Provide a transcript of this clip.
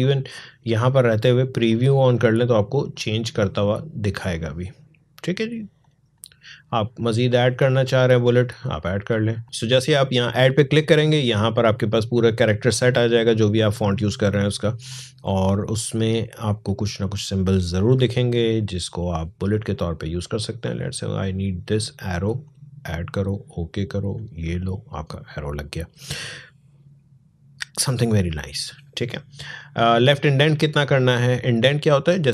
Even यहाँ पर रहते हुए प्रीव्यू ऑन कर लें तो आपको चेंज करता हुआ दिखाएगा भी। ठीक है जी, आप मज़ीद ऐड करना चाह रहे हैं बुलेट, आप ऐड कर लें। सो जैसे आप यहाँ ऐड पे क्लिक करेंगे, यहाँ पर आपके पास पूरा कैरेक्टर सेट आ जाएगा जो भी आप फ़ॉन्ट यूज़ कर रहे हैं उसका, और उसमें आपको कुछ ना कुछ सिंबल्स ज़रूर दिखेंगे जिसको आप बुलेट के तौर पे यूज़ कर सकते हैं। Let's say I need this arrow, add करो, ओके करो, ये लो, आपका एरो लग गया। Something very nice. ठीक है, लेफ़्ट इंडेंट कितना करना है? इंडेंट क्या होता है?